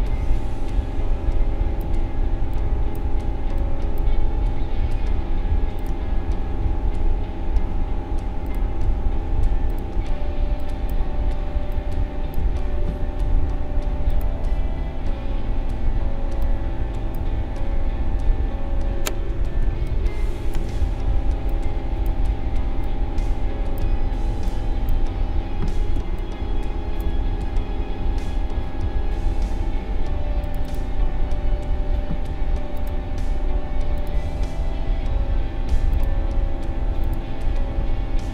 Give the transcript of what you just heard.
(no speech)